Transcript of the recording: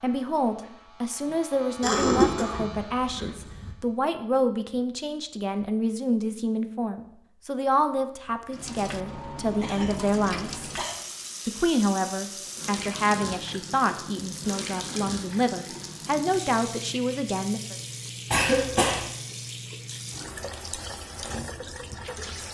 And behold, as soon as there was nothing left of her but ashes, the white roe became changed again and resumed his human form. So they all lived happily together till the end of their lives. The queen, however, after having, as she thought, eaten Snowdrop's lungs and liver, had no doubt that she was again the first.